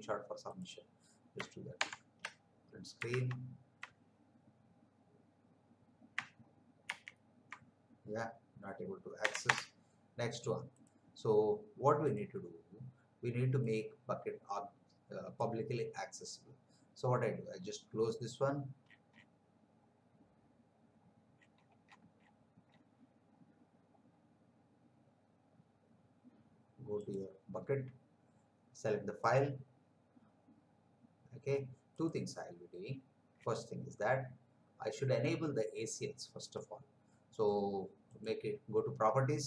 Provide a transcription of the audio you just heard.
chart for submission. Let's do that. Print screen. Yeah, not able to access. Next one. So what we need to do, we need to make bucket publicly accessible. So what I do, I just close this one. Go to your bucket, select the file. Okay, two things I will be doing. First thing is that I should enable the ACLs first of all. So make it, go to properties,